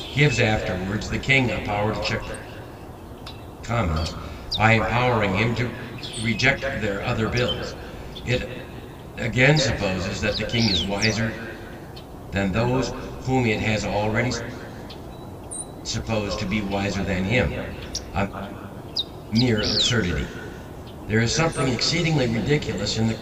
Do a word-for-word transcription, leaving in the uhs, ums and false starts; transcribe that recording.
gives afterwards the king a power to check them. Comment, by empowering him to reject their other bills. It again supposes that the king is wiser than those whom it has already supposed to be wiser than him. A mere absurdity. There is something exceedingly ridiculous in the